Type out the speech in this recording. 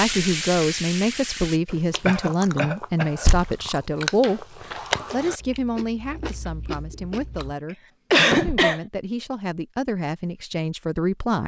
lackey who goes may make us believe he has been to London, and may stop at Châtellerault. Let us give him only half the sum promised him with the letter, with an agreement that he shall have the other half in exchange for the reply.